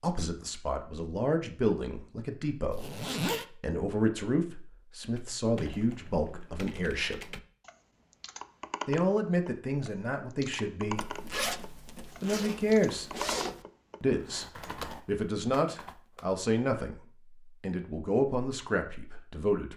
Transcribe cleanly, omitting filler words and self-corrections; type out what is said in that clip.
Opposite the spot was a large building like a depot, and over its roof, Smith saw the huge bulk of an airship. They all admit that things are not what they should be, but nobody cares. It is. If it does not, I'll say nothing, and it will go upon the scrap heap devoted